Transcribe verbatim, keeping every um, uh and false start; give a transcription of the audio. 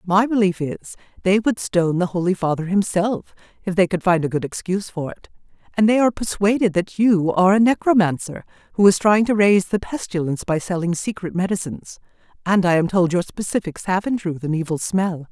My belief is they would stone the Holy Father himself if they could find a good excuse for it. And they are persuaded that you are a necromancer who is trying to raise the pestilence by selling secret medicines. And I am told your specifics have in truth an evil smell.